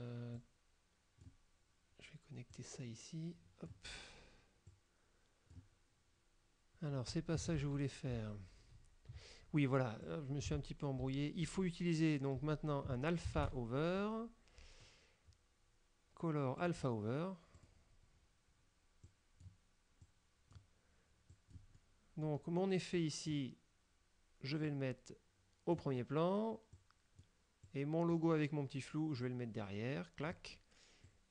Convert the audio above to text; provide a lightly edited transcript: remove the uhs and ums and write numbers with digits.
Je vais connecter ça ici. Hop. Alors, c'est pas ça que je voulais faire. Oui, voilà, je me suis un petit peu embrouillé. Il faut utiliser donc maintenant un alpha over, color alpha over. Donc mon effet ici, je vais le mettre au premier plan. Et mon logo avec mon petit flou, je vais le mettre derrière. Clac.